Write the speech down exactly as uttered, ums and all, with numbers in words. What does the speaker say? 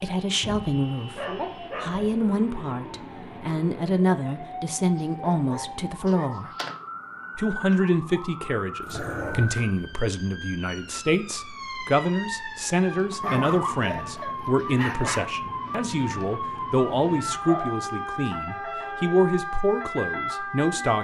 It had a shelving roof, high in one part, and at another descending almost to the floor. two hundred fifty carriages, containing the President of the United States, governors, senators, and other friends, were in the procession. As usual, though always scrupulously clean, he wore his poor clothes, no stockings,